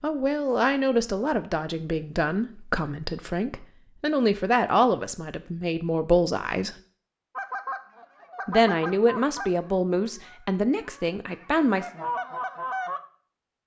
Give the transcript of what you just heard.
"Oh, well, I noticed a lot of dodging being done," commented Frank, "and only for that all of us might have made more bull's eyes." Then I knew it must be a bull moose, and the next thing I found myself